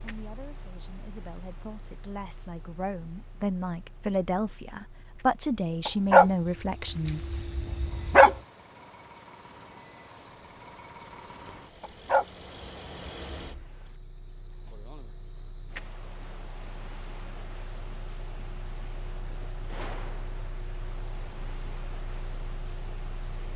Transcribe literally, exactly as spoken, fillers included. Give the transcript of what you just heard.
On the other occasion, Isabel had thought it less like Rome than like Philadelphia, but today she made no reflections.